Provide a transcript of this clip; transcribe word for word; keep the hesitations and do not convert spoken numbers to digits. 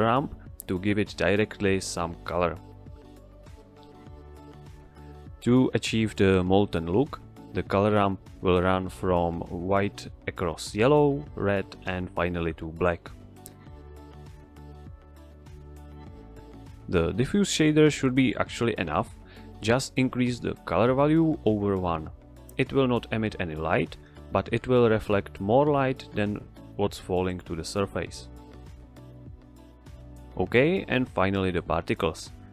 ramp to give it directly some color. To achieve the molten look, the color ramp will run from white across yellow, red and finally to black. The diffuse shader should be actually enough. Just increase the color value over one. It will not emit any light, but it will reflect more light than what's falling to the surface. Okay, and finally the particles.